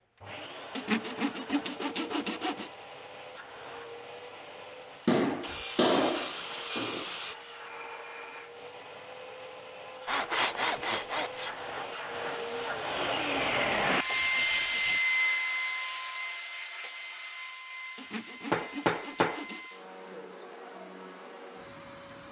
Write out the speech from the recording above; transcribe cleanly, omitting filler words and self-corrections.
(no speech)